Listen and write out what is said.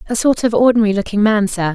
A sort of ordinary-looking man, sir.